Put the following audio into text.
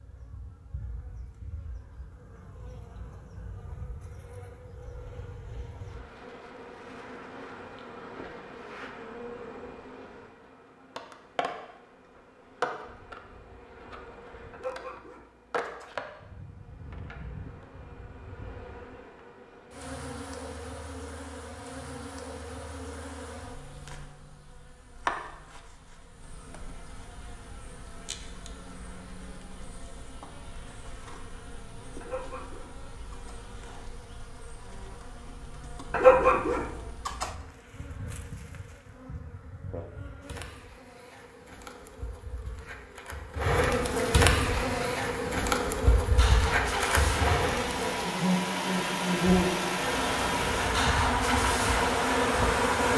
(no speech)